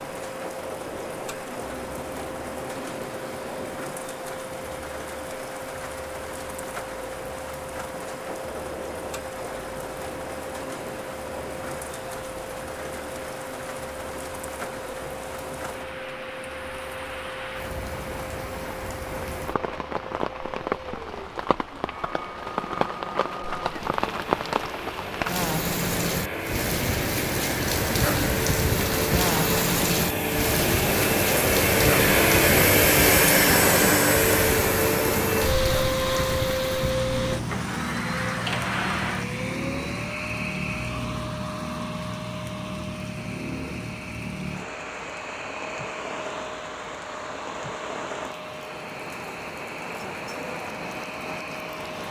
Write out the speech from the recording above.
(no speech)